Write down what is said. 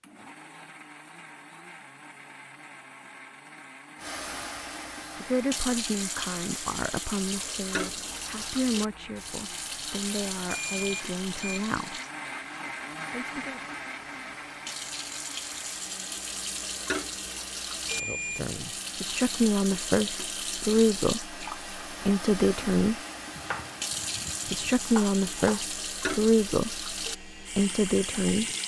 The greater part of mankind are, upon the whole, happier and more cheerful than they are always willing to allow. It struck me on the first perusal, answered the attorney. It struck me on the first perusal, answered the attorney.